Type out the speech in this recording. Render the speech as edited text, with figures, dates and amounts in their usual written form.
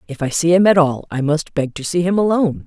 If I see him at all, I must beg to see him alone.